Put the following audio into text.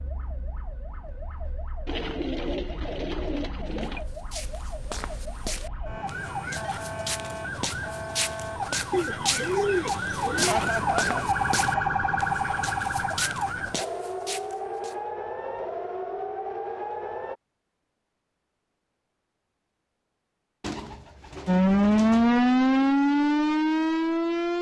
(no speech)